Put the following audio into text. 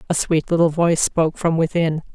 A sweet little voice spoke from within.